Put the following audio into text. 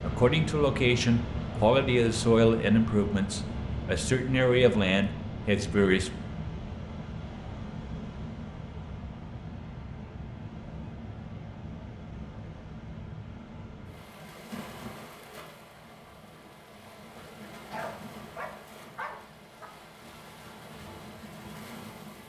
According to location, quality of the soil, and improvements, a certain area of land has various